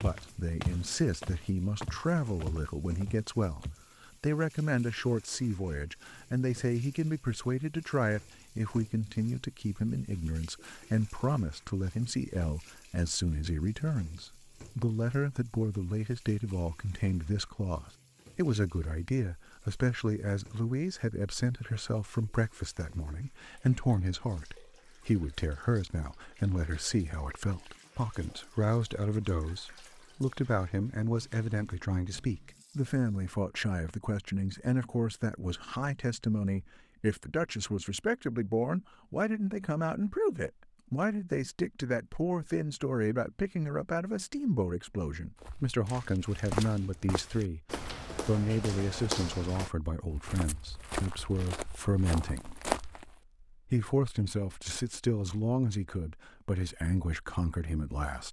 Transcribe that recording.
but they insist that he must travel a little when he gets well. They recommend a short sea voyage, and they say he can be persuaded to try it if we continue to keep him in ignorance and promise to let him see El as soon as he returns. The letter that bore the latest date of all contained this clause. It was a good idea, especially as Louise had absented herself from breakfast that morning and torn his heart. He would tear hers now and let her see how it felt. Hawkins, roused out of a doze, looked about him and was evidently trying to speak. The family fought shy of the questionings, and of course that was high testimony. If the Duchess was respectably born, why didn't they come out and prove it? Why did they stick to that poor thin story about picking her up out of a steamboat explosion? Mr. Hawkins would have none but these three, though neighborly assistance was offered by old friends. Lips were fermenting. He forced himself to sit still as long as he could, but his anguish conquered him at last.